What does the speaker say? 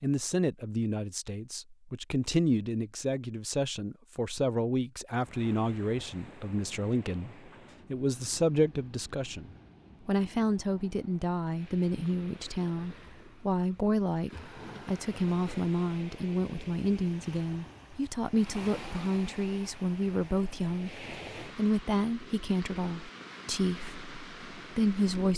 In the Senate of the United States, which continued in executive session for several weeks after the inauguration of Mr. Lincoln, it was the subject of discussion. When I found Toby didn't die the minute he reached town, why, boy-like, I took him off my mind and went with my Indians again. You taught me to look behind trees when we were both young, and with that he cantered off. Chief. Then his voice